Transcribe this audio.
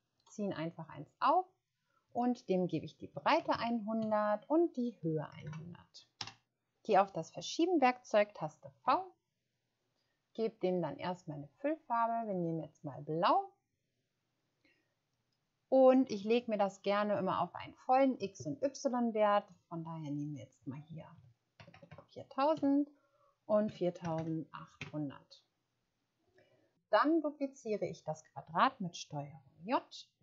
ziehen einfach eins auf und dem gebe ich die Breite 100 und die Höhe 100. Gehe auf das Verschieben-Werkzeug, Taste V, gebe dem dann erstmal eine Füllfarbe, wir nehmen jetzt mal Blau und ich lege mir das gerne immer auf einen vollen X- und Y-Wert, von daher nehmen wir jetzt mal hier 4000 und 4800. Dann dupliziere ich das Quadrat mit STRG J